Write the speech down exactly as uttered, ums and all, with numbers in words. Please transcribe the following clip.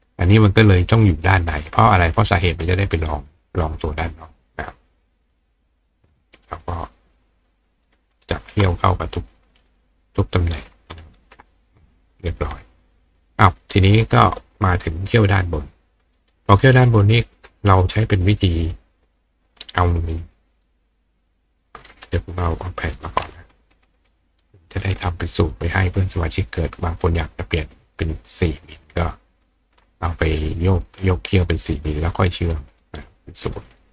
อันนี้มันก็เลยต้องอยู่ด้านในเพราะอะไรเพราะสาเหตุมันจะได้ไปลองลองตัวด้านนอกนะครับแล้วก็จับเขี้ยวเข้ากับทุกทุกตำแหน่งเรียบร้อยอ้าวทีนี้ก็มาถึงเขี้ยวด้านบนพอเขี้ยวด้านบนนี้เราใช้เป็นวิธีเอาเดี๋ยวผมเอาเอาแผ่นมาก่อนนะจะได้ทำเป็นสูตรไปให้เพื่อนสมาชิกเกิดบางคนอยากจะเปลี่ยนเป็นสี่มิลก็เอาไปโยกโยกเขี้ยวเป็นสี่มิลแล้วค่อยเชื่อมเป็นสูตร